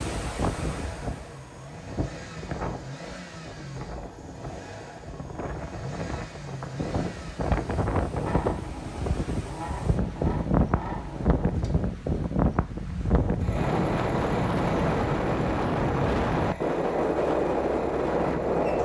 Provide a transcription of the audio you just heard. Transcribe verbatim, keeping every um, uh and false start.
(no speech)